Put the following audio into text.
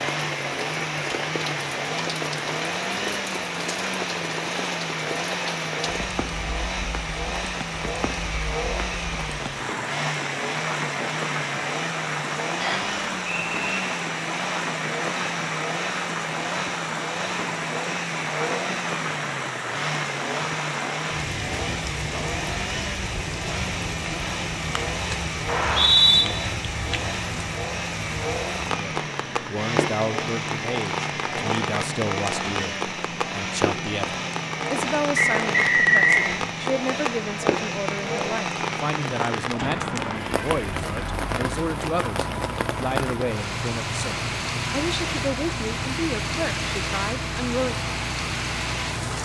Still rustier and jumped the other. Isabel was silent with perplexity. She had never given such an order in her life. Finding that I was no match for them in the warrior's art, I resorted to others, glided away in the corner of the circle. I wish I could go with you and be your clerk, she cried, unwilling.